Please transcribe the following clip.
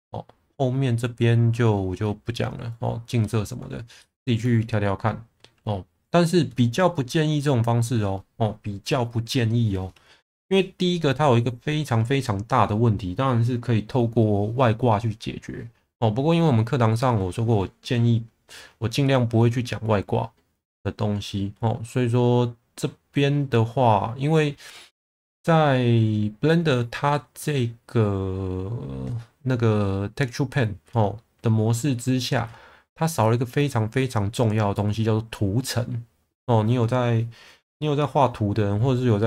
哦，后面这边我就不讲了哦，近色什么的自己去调看哦。但是比较不建议这种方式哦，比较不建议哦，因为第一个它有一个非常非常大的问题，当然是可以透过外挂去解决哦。不过因为我们课堂上我说过，我建议我尽量不会去讲外挂的东西哦，所以说这边的话，因为在 Blender 它这个那个 Texture Pen 哦的模式之下，它少了一个非常非常重要的东西，叫做图层哦。你有在画图的人，或者是有在